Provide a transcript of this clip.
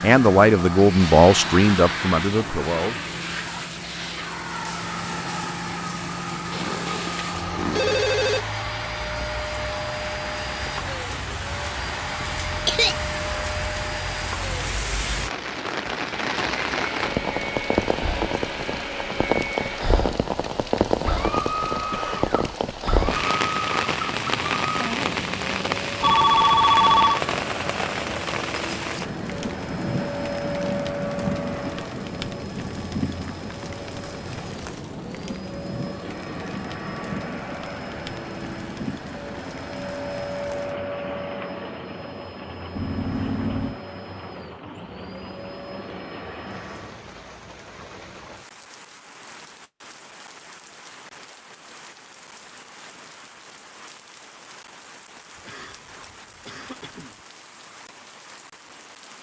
and the light of the golden ball streamed up from under the pillow.